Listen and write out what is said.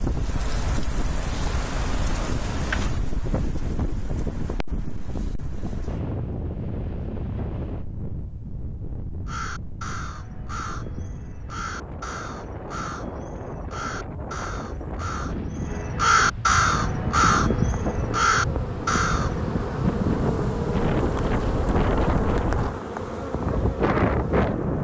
(no speech)